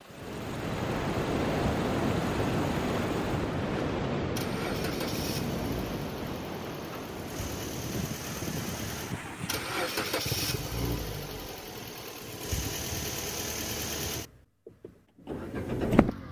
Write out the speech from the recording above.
(no speech)